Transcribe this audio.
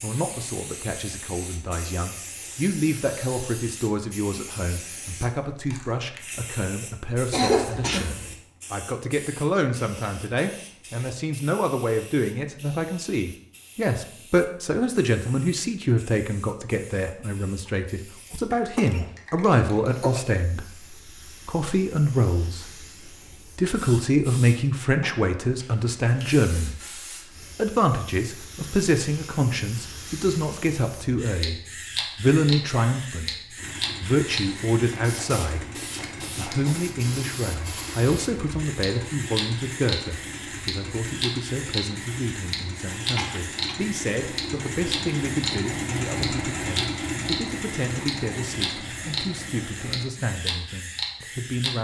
or not the sort that catches a cold and dies young, you leave that cooperative storage of yours at home and pack up a toothbrush, a comb, a pair of socks and a shirt. I've got to get the cologne sometime today, and there seems no other way of doing it that I can see. Yes, but so has the gentleman whose seat you have taken got to get there, I remonstrated. What about him? Arrival at Ostend. Coffee and rolls. Difficulty of making French waiters understand German. Advantages of possessing a conscience that does not get up too early. Villainy triumphant. Virtue ordered outside. A homely English round. I also put on the bed a few volumes of Goethe, because I thought it would be so pleasant to read him in his own country. He said that the best thing we could do, and the other people could, would be to pretend to be dead asleep and too stupid to understand anything. Had been around